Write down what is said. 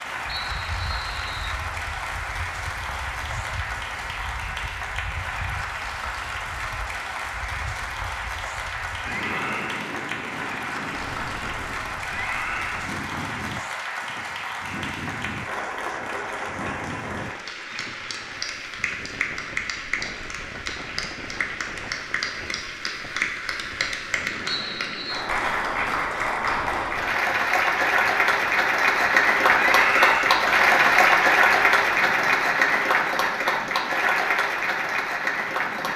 (no speech)